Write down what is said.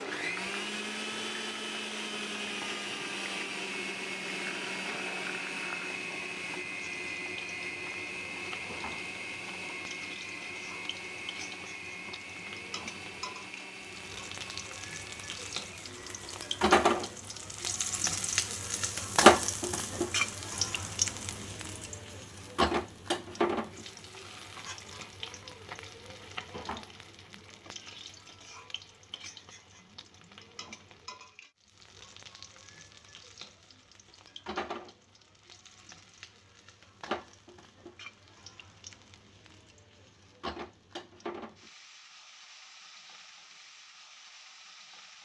(no speech)